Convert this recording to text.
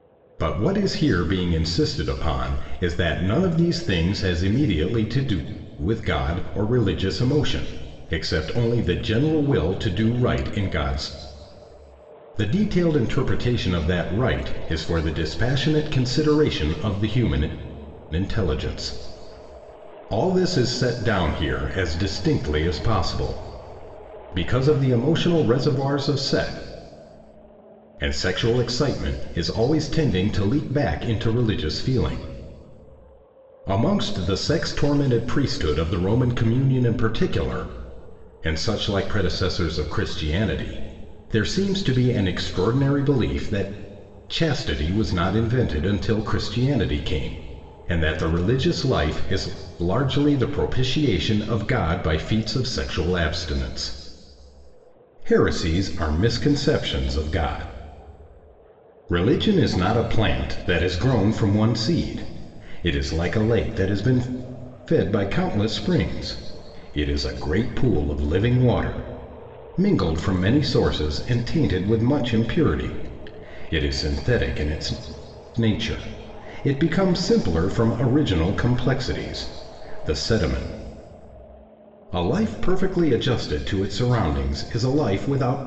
But what is here being insisted upon is that none of these things has immediately to do with God or religious emotion, except only the general will to do right in God's. The detailed interpretation of that right is for the dispassionate consideration of the human intelligence. All this is set down here as distinctly as possible, because of the emotional reservoirs of sex, and sexual excitement is always tending to leak back into religious feeling. Amongst the sex-tormented priesthood of the Roman communion in particular, and such like predecessors of Christianity, there seems to be an extraordinary belief that chastity was not invented until Christianity came, and that the religious life is largely the propitiation of God by feats of sexual abstinence. Heresies are misconceptions of God. Religion is not a plant that has grown from one seed. It is like a lake that has been fed by countless springs. It is a great pool of living water, mingled from many sources and tainted with much impurity. It is synthetic in its nature. It becomes simpler from original complexities, the sediment. A life perfectly adjusted to its surroundings is a life without